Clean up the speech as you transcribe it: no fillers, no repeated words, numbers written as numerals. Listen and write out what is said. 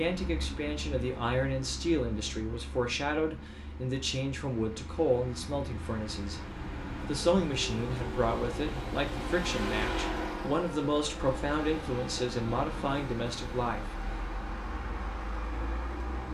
The gigantic expansion of the iron and steel industry was foreshadowed in the change from wood to coal in the smelting furnaces. The sewing machine had brought with it, like the friction match, one of the most profound influences in modifying domestic life.